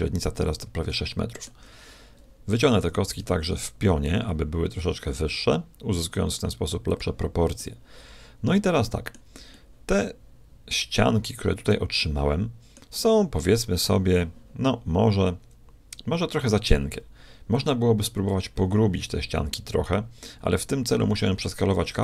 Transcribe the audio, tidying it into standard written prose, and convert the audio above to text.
Średnica teraz to prawie 6 metrów. Wyciągnę te kostki także w pionie, aby były troszeczkę wyższe, uzyskując w ten sposób lepsze proporcje. No i teraz tak, te ścianki, które tutaj otrzymałem, są, powiedzmy sobie, no może trochę za cienkie. Można byłoby spróbować pogrubić te ścianki trochę, ale w tym celu musiałem przeskalować